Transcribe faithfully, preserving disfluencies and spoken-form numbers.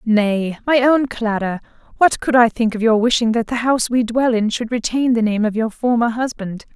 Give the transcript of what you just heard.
Nay, my own Clara, what could I think of your wishing that the house we dwell in should retain the name of your former husband?